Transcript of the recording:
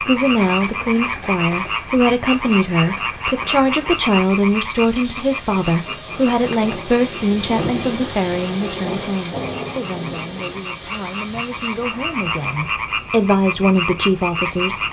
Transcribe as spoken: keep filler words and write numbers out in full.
Gouvernail, the queen's squire, who had accompanied her, took charge of the child and restored him to his father, who had at length burst the enchantments of the fairy and returned home. "The one day may be of time, and then we can go home again," advised one of the chief officers.